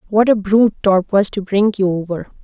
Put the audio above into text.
What a brute Torp was to bring you over.